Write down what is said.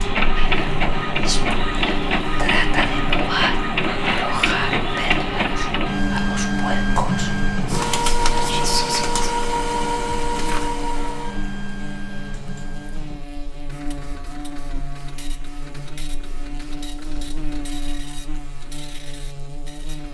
Trata de probar arrojar perlas a los puercos.